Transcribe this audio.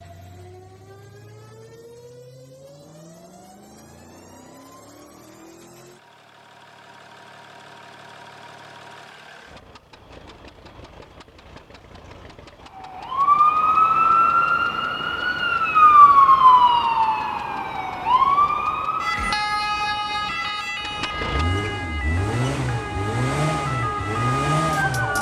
(no speech)